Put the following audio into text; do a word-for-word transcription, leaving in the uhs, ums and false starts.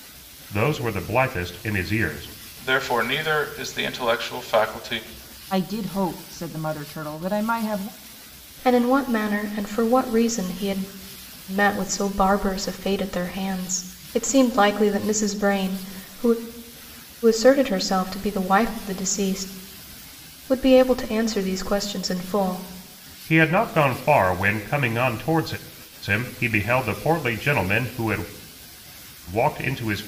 Those were the blithest in his years. Therefore neither is the intellectual faculty. I did hope, said the Mother Turtle, that I might have... And in what manner and for what reason he had met with so barbarous a fate at their hands. It seemed likely that Missus Brain, who, who asserted herself to be the wife of the deceased, would be able to answer these questions in full. He had not gone far when, coming on towards him, he beheld the portly gentleman who had walked into his